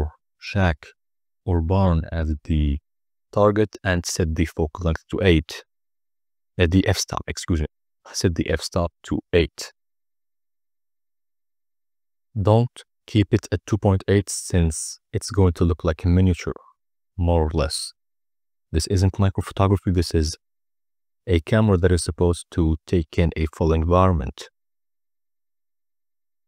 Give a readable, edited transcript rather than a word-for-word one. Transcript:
shack or barn as the target and set the focal length to 8. The f-stop, excuse me. Set the f-stop to 8. Don't keep it at 2.8 since it's going to look like a miniature, more or less. This isn't microphotography, this is a camera that is supposed to take in a full environment.